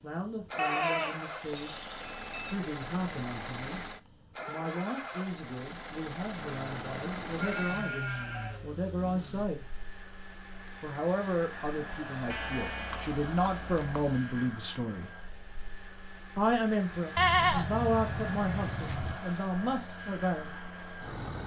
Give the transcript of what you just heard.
Round of flounder in the stage, proving compromisingly, my wife Elizabeth will have her own way, whatever I say. For however other people might feel, she did not for a moment believe the story. I am emperor, and thou art but my husband, and thou must obey.